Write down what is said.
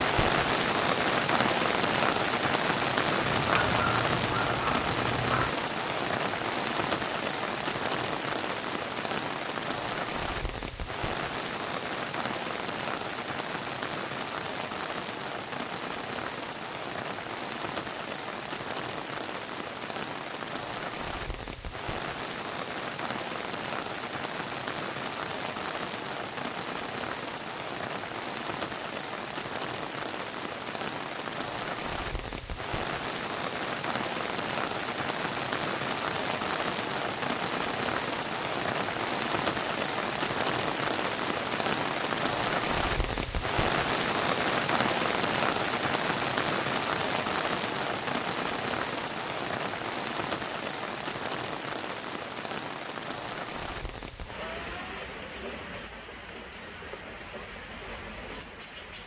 (no speech)